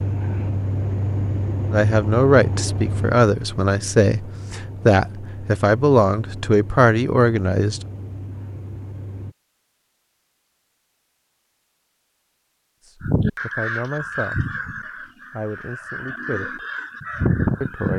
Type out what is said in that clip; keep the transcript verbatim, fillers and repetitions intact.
I have no right to speak for others when I say that if I belonged to a party organized if I know myself, I would instantly quit it.